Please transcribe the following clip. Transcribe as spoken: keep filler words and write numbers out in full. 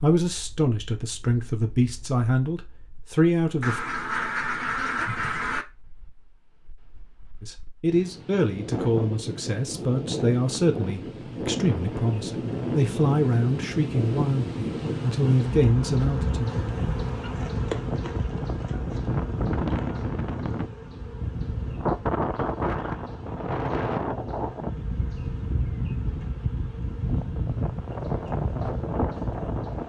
I was astonished at the strength of the beasts I handled. Three out of the... It is early to call them a success, but they are certainly extremely promising. They fly round shrieking wildly until they've gained some altitude.